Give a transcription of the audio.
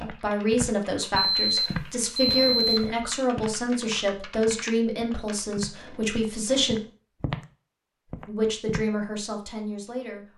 by reason of those factors, disfigure with inexorable censorship those dream impulses which the dreamer herself 10 years later